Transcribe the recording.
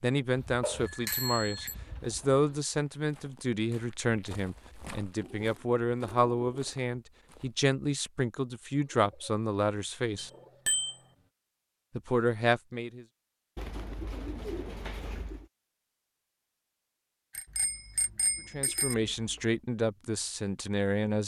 Then he bent down swiftly to Marius, as though the sentiment of duty had returned to him, and dipping up water in the hollow of his hand, he gently sprinkled a few drops on the latter's face. The porter half made his... transformation straightened up the centenarian as